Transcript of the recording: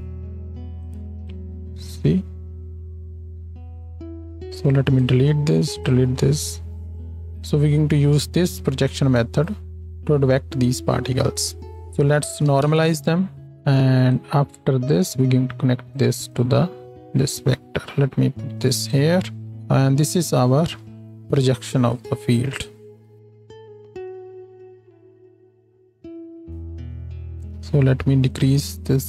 See, so let me delete this. So we're going to use this projection method to advect these particles. So let's normalize them, and after this we're going to connect this to this vector. Let me put this here, and this is our projection of the field. So let me decrease this